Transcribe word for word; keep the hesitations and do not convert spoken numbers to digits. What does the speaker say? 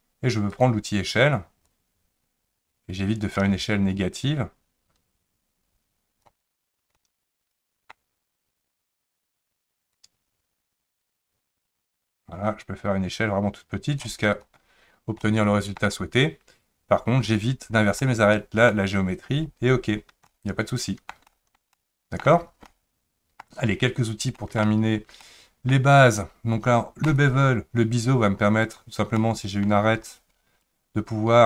Et je peux prendre l'outil échelle. Et j'évite de faire une échelle négative. Voilà, je peux faire une échelle vraiment toute petite jusqu'à obtenir le résultat souhaité. Par contre, j'évite d'inverser mes arêtes là, la géométrie, et OK, il n'y a pas de souci. D'accord? Allez, quelques outils pour terminer. Les bases, donc là, le bevel, le biseau va me permettre, tout simplement, si j'ai une arête, de pouvoir